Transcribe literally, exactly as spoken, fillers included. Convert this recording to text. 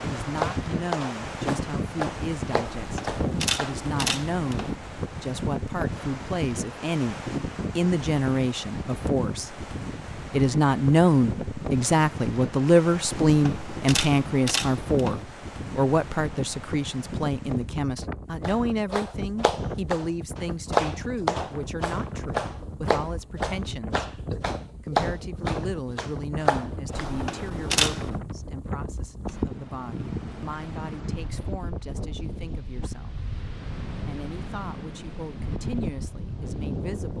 It is not known just how food is digested. It is not known just what part food plays, if any, in the generation of force. It is not known exactly what the liver, spleen, and pancreas are for, or what part their secretions play in the chemistry. Not knowing everything, he believes things to be true which are not true, with all its pretensions. Comparatively little is really known as to the interior workings and processes of the body. Mind-body takes form just as you think of yourself, and any thought which you hold continuously is made visible